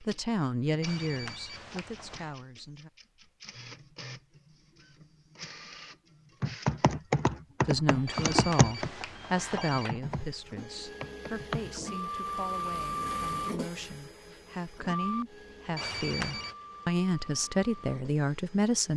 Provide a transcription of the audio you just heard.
The town yet endures, with its towers and is known to us all as the Valley of Bistris. Her face seemed to fall away from emotion, half cunning, half fear. My aunt has studied there the art of medicine.